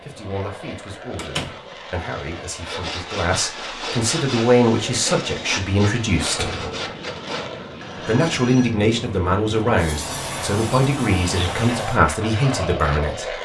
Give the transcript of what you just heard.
51 feet was ordered, and Harry, as he filled his glass, considered the way in which his subject should be introduced. The natural indignation of the man was aroused, so that by degrees it had come to pass that he hated the baronet,